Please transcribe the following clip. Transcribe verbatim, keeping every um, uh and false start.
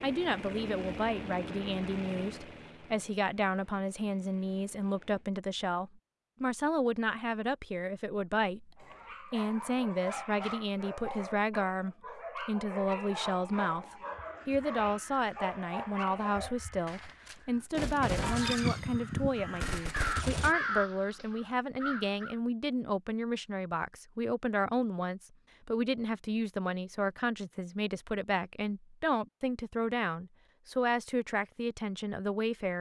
I do not believe it will bite, Raggedy Andy mused, as he got down upon his hands and knees and looked up into the shell. Marcella would not have it up here if it would bite. And saying this, Raggedy Andy put his rag arm into the lovely shell's mouth. Here the dolls saw it that night when all the house was still, and stood about it, wondering what kind of toy it might be. We aren't burglars, and we haven't any gang, and we didn't open your missionary box. We opened our own once, but we didn't have to use the money, so our consciences made us put it back, and don't think to throw down, so as to attract the attention of the wayfarers